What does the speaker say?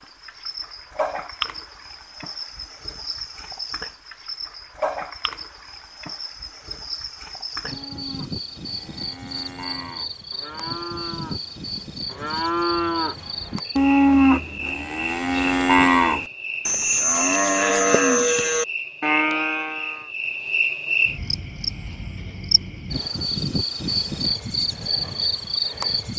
(no speech)